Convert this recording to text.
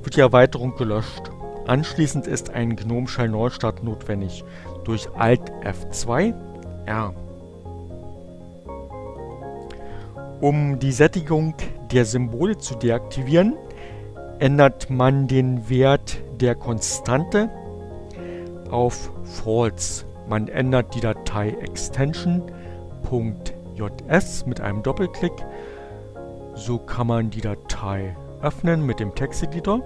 wird die Erweiterung gelöscht. Anschließend ist ein GNOME Shell Neustart notwendig durch Alt F2 R. Um die Sättigung der Symbole zu deaktivieren, ändert man den Wert der Konstante auf False. Man ändert die Datei extension.js mit einem Doppelklick. So kann man die Datei öffnen mit dem Texteditor.